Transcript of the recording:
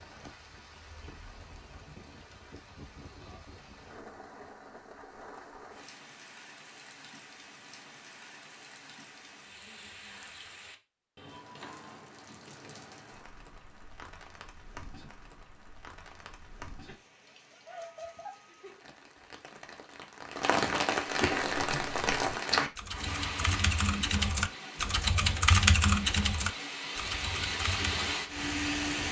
(no speech)